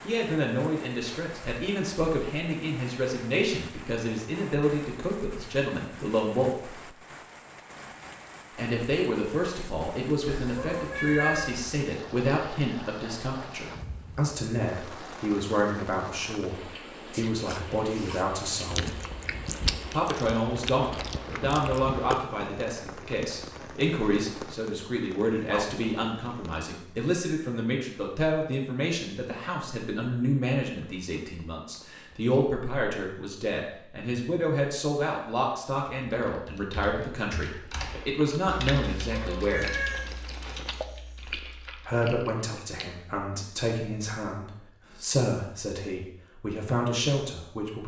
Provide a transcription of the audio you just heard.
He had been annoyed and distressed, and even spoke of handing in his resignation because of his inability to cope with this gentleman, the Lone Wolf. And if they were the first to fall, it was with an effect of curiosity sated, without hint of discomfiture. As to Ned, he was roaming about the shore. He was like a body without a soul. Papa Troyon was gone. Madame no longer occupied the desk of the case. Inquiries, so discreetly worded as to be uncompromising, elicited from the maitre d'hotel the information that the house had been under new management these 18 months. The old proprietor was dead, and his widow had sold out lock, stock, and barrel, and retired to the country. It was not known exactly where. Herbert went up to him, and, taking his hand, "Sir," said he, "we have found a shelter which will